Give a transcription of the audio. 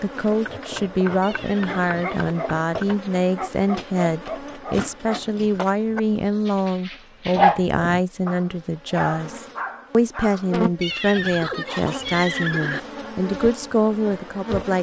The coat should be rough and hard on body, legs, and head, especially wiry and long over the eyes and under the jaws. Always pet him and be friendly after chastising him, and a good scolding with a couple of light